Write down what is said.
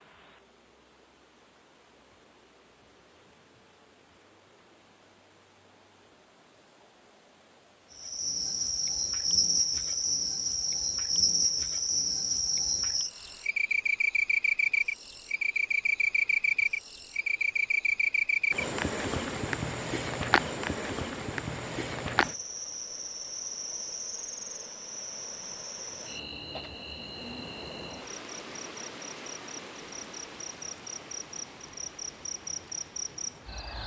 (no speech)